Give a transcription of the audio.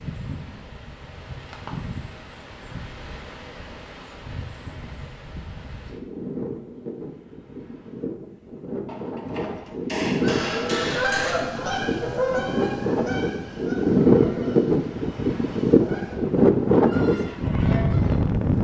(no speech)